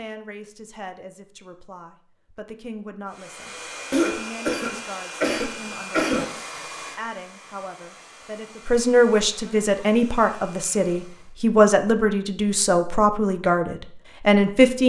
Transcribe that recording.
The man raised his head as if to reply, but the king would not listen. He commanded his guards to put him under arrest, adding, however, that if the prisoner wished to visit any part of the city, he was at liberty to do so properly guarded. And in